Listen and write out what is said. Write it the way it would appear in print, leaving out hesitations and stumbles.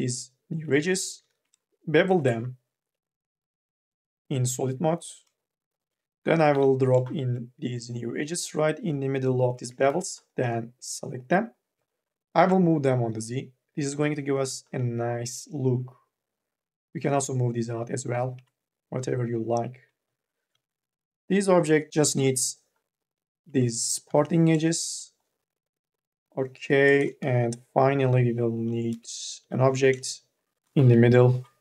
is new edges, bevel them in solid mode. Then I will drop in these new edges right in the middle of these bevels, then select them. I will move them on the Z. This is going to give us a nice look. You can also move these out as well, whatever you like. This object just needs these parting edges. Okay, and finally we will need an object in the middle